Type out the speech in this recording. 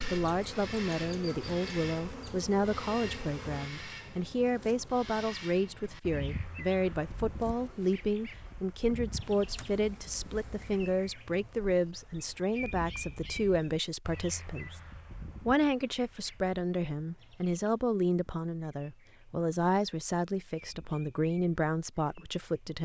The large level meadow near the old willow was now the college playground, and here baseball battles raged with fury, varied by football, leaping, and kindred sports fitted to split the fingers, break the ribs, and strain the backs of the too ambitious participants. One handkerchief was spread under him, and his elbow leaned upon another, while his eyes were sadly fixed upon the green and brown spot which afflicted him.